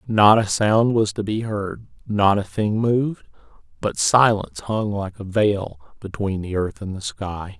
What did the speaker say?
Not a sound was to be heard, not a thing moved, but silence hung like a veil between the earth and the sky.